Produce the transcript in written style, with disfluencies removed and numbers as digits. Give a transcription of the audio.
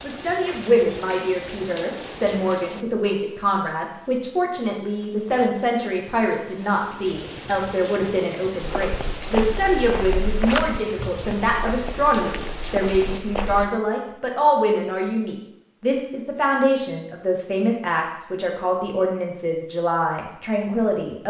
The study of women, my dear Peter, said Morgan with a wink at Conrad, which fortunately the 7th century pirate did not see, else there would have been an open break. The study of women is more difficult than that of astronomy. There may be 2 stars alike, but all women are unique. This is the foundation of those famous acts which are called the Ordinances of July, Tranquillity,